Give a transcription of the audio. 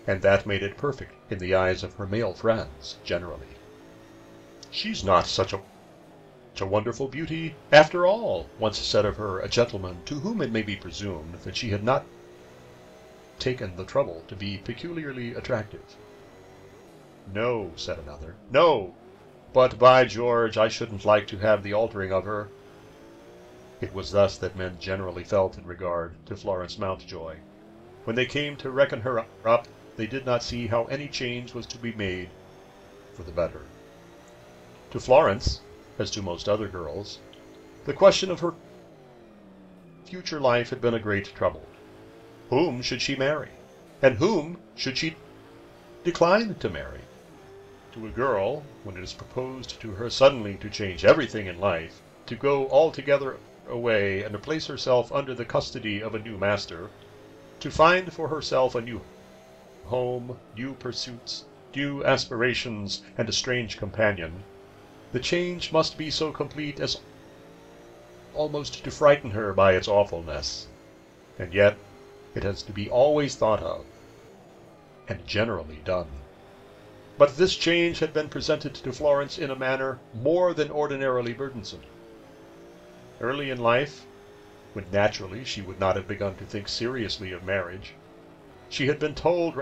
and that made it perfect in the eyes of her male friends generally. "She's not such a wonderful beauty, after all," once said of her a gentleman to whom it may be presumed that she had not taken the trouble to be peculiarly attractive. "No," said another, "no, but by George, I shouldn't like to have the altering of her." It was thus that men generally felt in regard to Florence Mountjoy. When they came to reckon her up, they did not see how any change was to be made for the better. To Florence, as to most other girls, the question of her future life had been a great trouble. Whom should she marry? And whom should she decline to marry? To a girl, when it is proposed to her suddenly to change everything in life, to go altogether away and to place herself under the custody of a new master, to find for herself a new home, new pursuits, new aspirations, and a strange companion, the change must be so complete as almost to frighten her by its awfulness. And yet it has to be always thought of, and generally done. But this change had been presented to Florence in a manner more than ordinarily burdensome. Early in life, when naturally she would not have begun to think seriously of marriage, she had been told